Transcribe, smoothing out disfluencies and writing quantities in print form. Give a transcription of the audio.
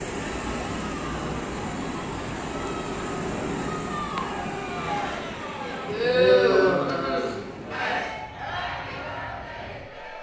(no speech)